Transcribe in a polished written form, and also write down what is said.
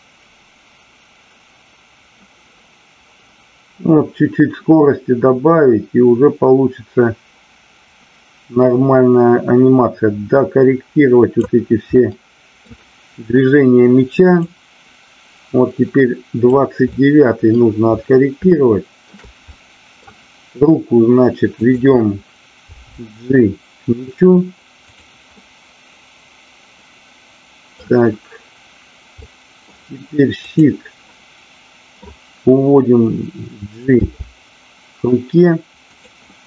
Вот чуть-чуть скорости добавить, и уже получится нормальная анимация. Докорректировать вот эти все движения мяча. Вот теперь 29-й нужно откорректировать. Руку, значит, ведем G к мячу. Так. Теперь Shift уводим G к руке.